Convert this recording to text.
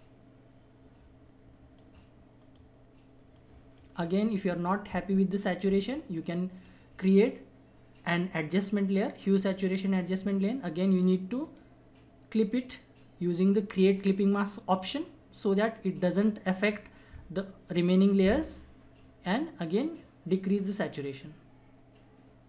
Again, if you are not happy with the saturation, you can create an adjustment layer, hue saturation adjustment layer. Again, you need to clip it using the create clipping mask option so that it doesn't affect the remaining layers, and again decrease the saturation.